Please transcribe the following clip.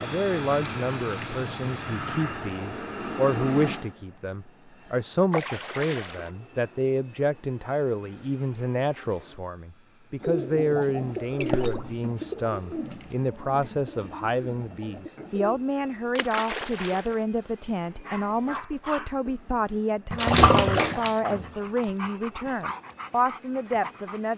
A very large number of persons who keep bees, or who wish to keep them, are so much afraid of them that they object entirely even to natural swarming, because they are in danger of being stung in the process of hiving the bees. The old man hurried off to the other end of the tent, and almost before Toby thought he had time to go as far as the ring he returned, lost in the depths of another